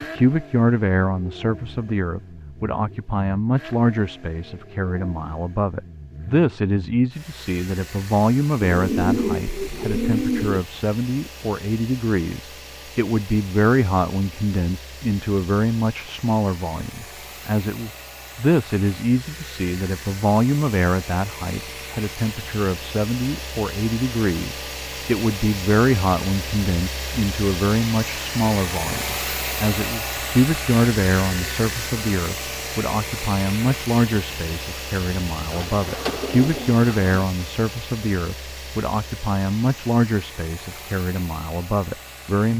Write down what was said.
cubic yard of air on the surface of the Earth would occupy a much larger space if carried a mile above it. It is easy to see that if a volume of air at that height had a temperature of 70 or 80 degrees, it would be very hot when condensed into a very much smaller volume. It is easy to see that if a volume of air at that height had a temperature of 70 or 80 degrees, it would be very hot when condensed into a very much smaller volume. Cubic yard of air on the surface of the Earth would occupy a much larger space if carried a mile above it. Cubic yard of air on the surface of the Earth would occupy a much larger space if carried a mile above it.